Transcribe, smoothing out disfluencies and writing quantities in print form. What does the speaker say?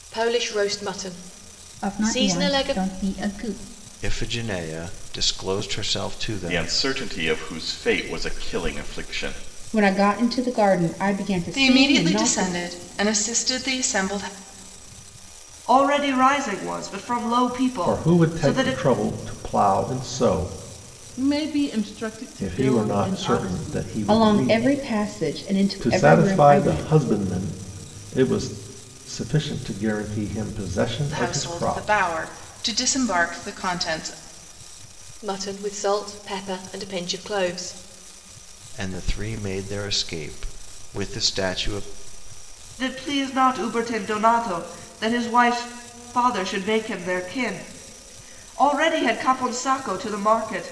Polish roast mutton. Season a leg of... Don't be a goose. Iphigenia disclosed herself to them, the uncertainty of whose fate was a killing affliction. When I got into the garden, I began to... They immediately descended and assisted the assembled... Already rising was, but from low people. For who would take the trouble to plow and sow, may be instructed to if he were not certain that he would along read. Every passage and into every room. To satisfy the husbandman, it was sufficient to guarantee him possession of his crop. The bower, to disembark the contents. Mutton with salt, pepper, and a pinch of cloves. And the three made their escape with the statue of... That pleased not Ubertin Donato, that his wife's father should make him their kin. Already had Caponsacco to the market,